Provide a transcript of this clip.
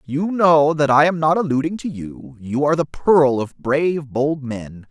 You know that I am not alluding to you. You are the pearl of brave, bold men.